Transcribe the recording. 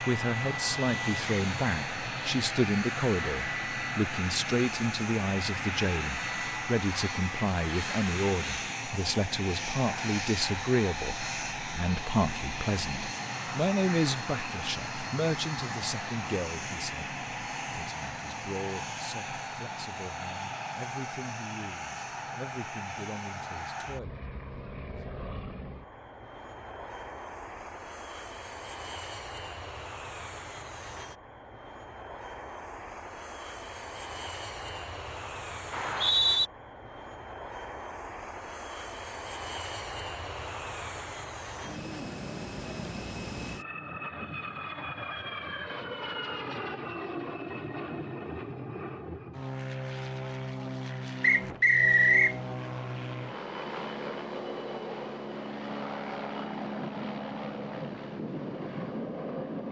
With her head slightly thrown back, she stood in the corridor, looking straight into the eyes of the jailer, ready to comply with any order. This letter was partly disagreeable and partly pleasant. "My name is Baklashov, merchant of the Second Guild," he said, putting out his broad, soft, flexible hand. "Everything he used, everything belonging to his toilet."